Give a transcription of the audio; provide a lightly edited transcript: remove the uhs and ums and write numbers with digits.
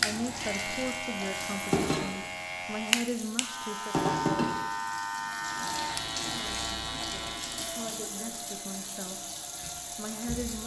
I make for a court-to-head competition. My hair is much too thick. So I get dressed with myself. My hair is